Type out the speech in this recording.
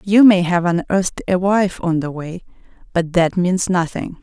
You may have unearthed a wife on the way, but that means nothing.